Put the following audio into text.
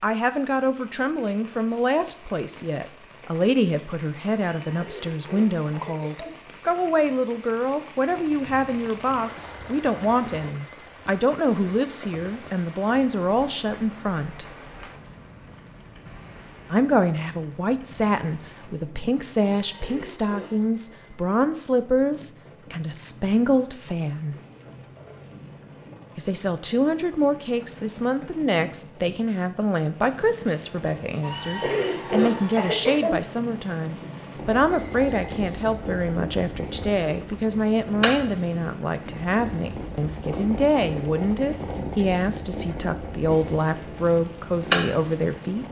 I haven't got over trembling from the last place yet." A lady had put her head out of an upstairs window and called, "Go away, little girl. Whatever you have in your box, we don't want any. I don't know who lives here, and the blinds are all shut in front. I'm going to have a white satin with a pink sash, pink stockings, bronze slippers, and a spangled fan. If they sell 200 more cakes this month and next, they can have the lamp by Christmas," Rebecca answered, "and they can get a shade by summertime. But I'm afraid I can't help very much after today, because my Aunt Miranda may not like to have me." "Thanksgiving Day, wouldn't it?" he asked as he tucked the old lap robe cozily over their feet.